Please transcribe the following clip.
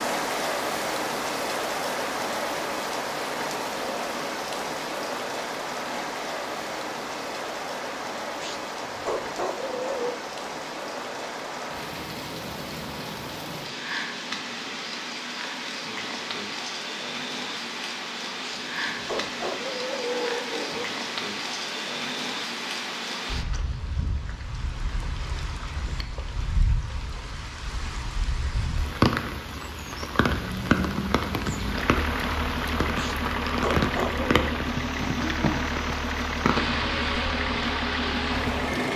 (no speech)